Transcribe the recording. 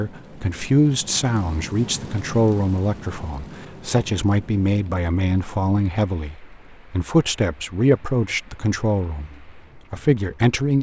confused sounds reached the control room electrophone, such as might be made by a man falling heavily, and footsteps reapproached the control room. A figure entering